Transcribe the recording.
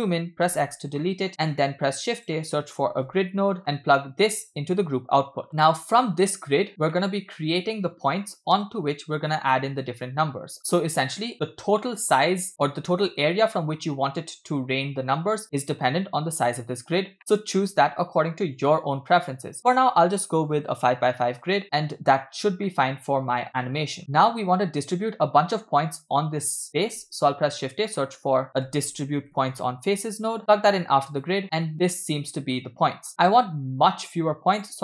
zoom in, press X to delete it, and then press Shift A, search for a grid node, and plug this into the group output. Now from this grid, we're going to be creating the points onto which we're going to add in the different numbers. So essentially, the total size or the total area from which you want it to rain the numbers is dependent on the size of this grid. So choose that according to your own preferences. For now, I'll just go with a 5x5 grid, and that should be fine for my animation. Now we want to distribute a bunch of points on this face. So I'll press Shift A, search for a distribute points on faces node, plug that in after the grid, and this seems to be the points. I want much fewer points, so